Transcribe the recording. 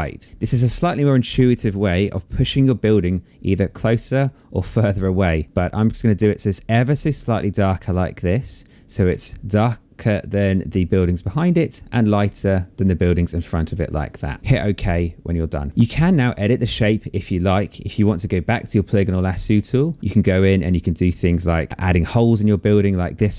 height. This is a slightly more intuitive way of pushing your building either closer or further away, but I'm just going to do it so it's ever so slightly darker like this. So it's darker than the buildings behind it and lighter than the buildings in front of it, like that. Hit OK when you're done. You can now edit the shape if you like. If you want to go back to your polygonal lasso tool, you can go in and you can do things like adding holes in your building like this,